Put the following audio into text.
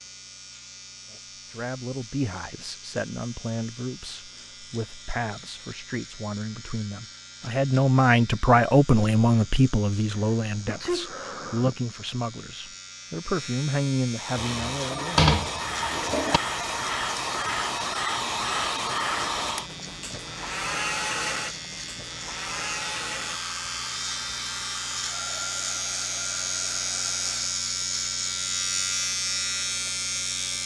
Drab little beehives set in unplanned groups, with paths for streets wandering between them. I had no mind to pry openly among the people of these lowland depths, looking for smugglers, their perfume hanging in the heavy air.